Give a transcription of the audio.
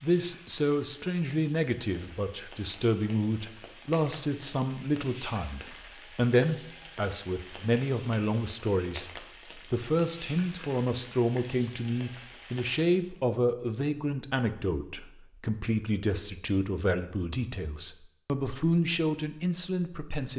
This so strangely negative but disturbing mood lasted some little time, and then, as with many of my long stories, the first hint for Nostromo came to me in the shape of a vagrant anecdote, completely destitute of valuable details. A buffoon showed an insolent propensity